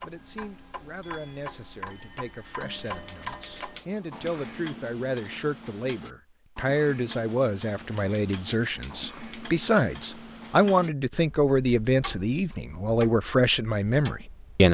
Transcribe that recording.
but it seemed rather unnecessary to take a fresh set of notes, and to tell the truth I rather shirked the labor, tired as I was after my late exertions. Besides, I wanted to think over the events of the evening while they were fresh in my memory.